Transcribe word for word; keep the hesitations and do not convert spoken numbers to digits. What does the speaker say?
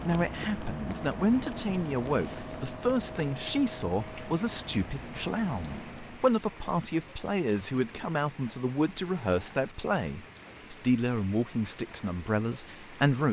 Now it happened that when Titania woke, the first thing she saw was a stupid clown, one of a party of players who had come out into the wood to rehearse their play. Stila and walking sticks and umbrellas, and Roach